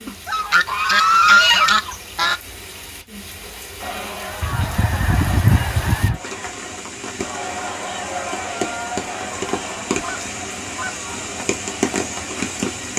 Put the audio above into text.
(no speech)